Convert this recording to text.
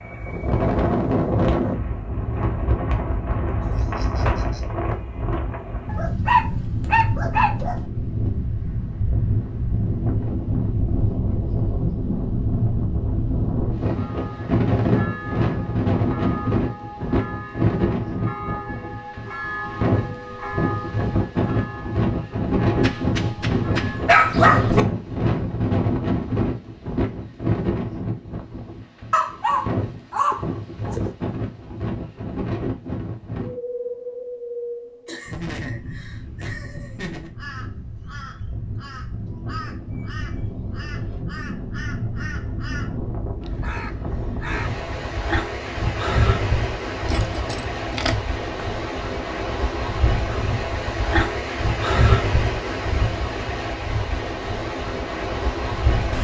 (no speech)